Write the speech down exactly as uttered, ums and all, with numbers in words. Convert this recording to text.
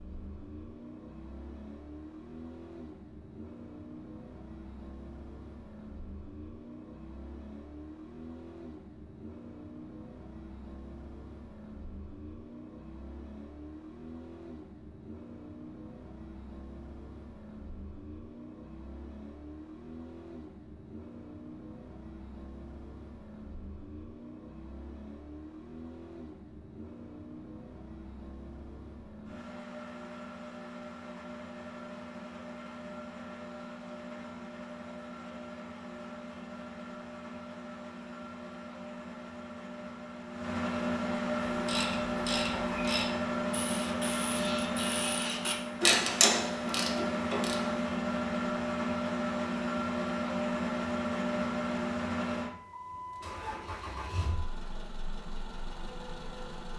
(no speech)